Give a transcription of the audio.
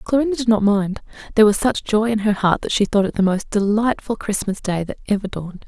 Clorinda did not mind. There was such joy in her heart that she thought it the most delightful Christmas day that ever dawned.